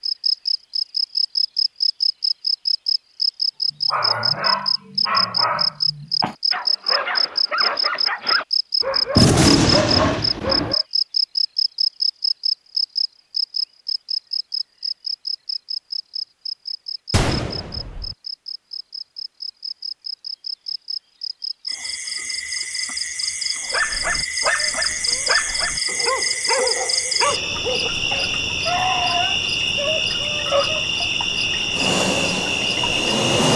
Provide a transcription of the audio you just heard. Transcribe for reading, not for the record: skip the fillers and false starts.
(no speech)